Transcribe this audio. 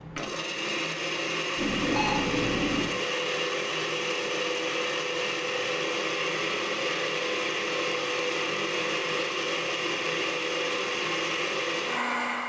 (no speech)